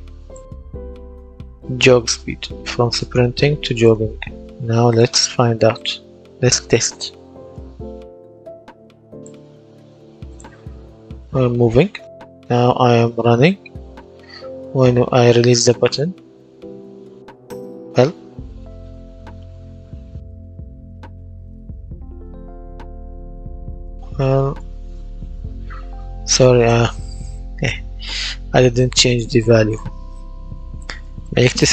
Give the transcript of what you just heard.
Jog speed from sprinting to jogging. Now let's find out. Let's test. I'm moving. Now I am running. When I release the button, well, sorry, I didn't change the value.